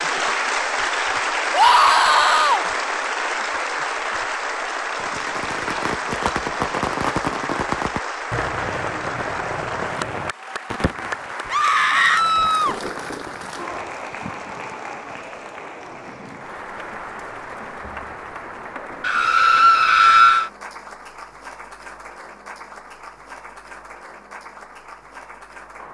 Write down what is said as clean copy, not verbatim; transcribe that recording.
(no speech)